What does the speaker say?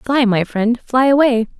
Fly, my friend, fly away.